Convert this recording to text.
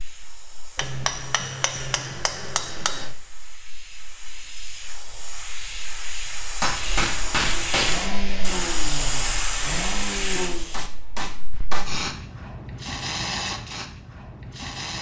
(no speech)